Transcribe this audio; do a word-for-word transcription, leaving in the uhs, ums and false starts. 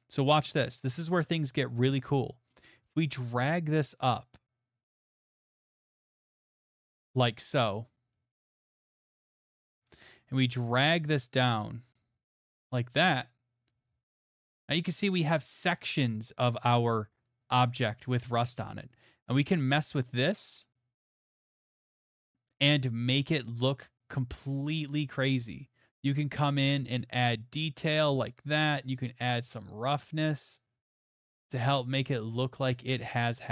So watch this. This is where things get really cool. If we drag this up like so, and we drag this down like that, now you can see we have sections of our object with rust on it. And we can mess with this and make it look completely crazy. You can come in and add detail like that. You can add some roughness to help make it look like it has